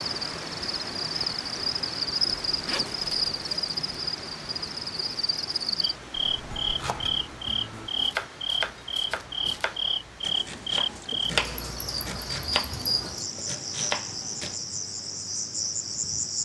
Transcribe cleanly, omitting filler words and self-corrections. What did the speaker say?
(no speech)